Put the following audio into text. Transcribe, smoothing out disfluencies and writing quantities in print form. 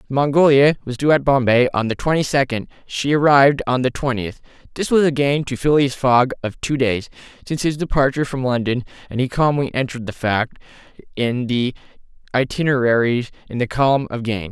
Mongolia was due at Bombay on the 22nd. She arrived on the 20th. This was a gain to Phileas Fogg of 2 days since his departure from London, and he calmly entered the fact in the itineraries in the column of gain.